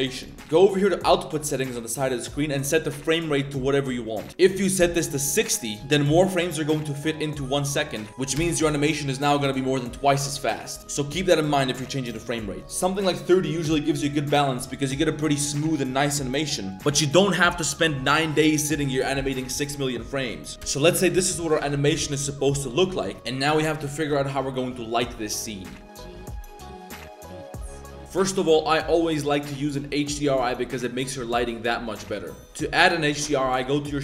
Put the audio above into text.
Go over here to output settings on the side of the screen and set the frame rate to whatever you want. If you set this to 60, then more frames are going to fit into 1 second, which means your animation is now going to be more than twice as fast. So keep that in mind if you're changing the frame rate. Something like 30 usually gives you a good balance because you get a pretty smooth and nice animation, but you don't have to spend 9 days sitting here animating 6 million frames. So let's say this is what our animation is supposed to look like, and now we have to figure out how we're going to light this scene. First of all, I always like to use an HDRI because it makes your lighting that much better. To add an HDRI, go to your